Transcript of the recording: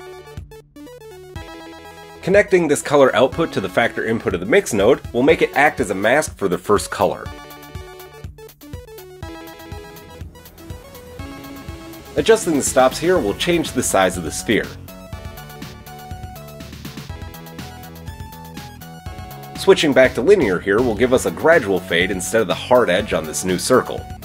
Connecting this color output to the factor input of the mix node will make it act as a mask for the first color. Adjusting the stops here will change the size of the sphere. Switching back to linear here will give us a gradual fade instead of the hard edge on this new circle.